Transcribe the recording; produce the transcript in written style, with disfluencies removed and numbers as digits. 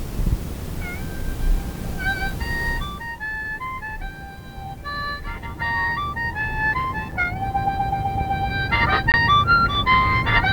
(no speech)